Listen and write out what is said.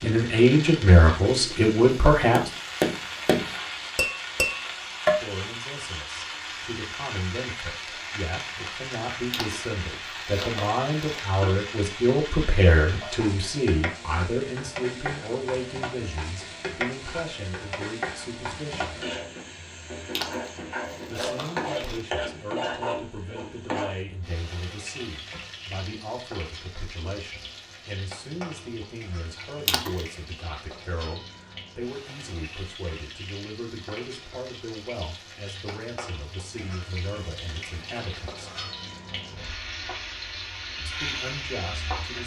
In an age of miracles, it would perhaps to the common benefit, yet it cannot be dissembled that the mind of Alaric was ill prepared to receive, either in sleeping or waking visions, the impression of Greek superstition. The same impatience urged him to prevent the delay and danger of the siege by the offer of capitulation, and as soon as the Athenians heard the voice of the Gothic herald, they were easily persuaded to deliver the greatest part of their wealth as the ransom of the city of Minerva and its inhabitants. To be unjust to the